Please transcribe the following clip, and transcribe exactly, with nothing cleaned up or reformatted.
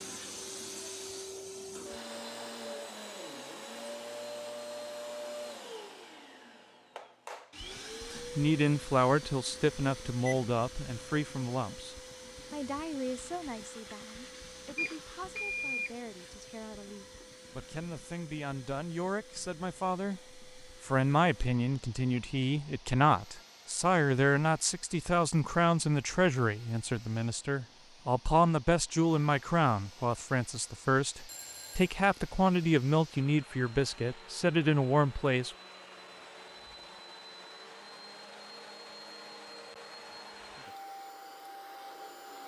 Knead in flour till stiff enough to mold up and free from lumps. My diary is so nicely bound. It would be positive barbarity to tear out a leaf. But can the thing be undone, Yorick? Said my father. For in my opinion, continued he, it cannot. Sire, there are not sixty thousand crowns in the treasury, answered the minister. I'll pawn the best jewel in my crown, quoth Francis the First. Take half the quantity of milk you need for your biscuit, set it in a warm place.